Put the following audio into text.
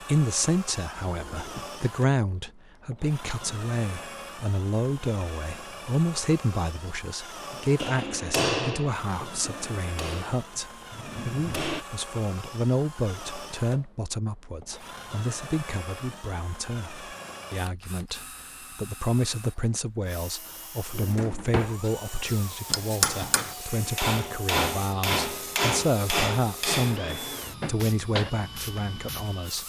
In the centre, however, the ground had been cut away, and a low doorway, almost hidden by the bushes, gave access into a half-subterranean hut. The roof was formed of an old boat turned bottom upwards, and this had been covered with brown turf. The argument that the promise of the Prince of Wales offered a more favourable opportunity for Walter to enter upon a career of arms, and so, perhaps, someday, to win his way back to rank and honours,